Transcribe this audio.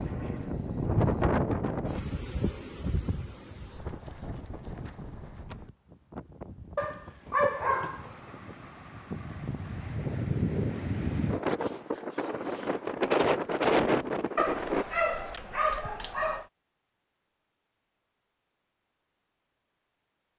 (no speech)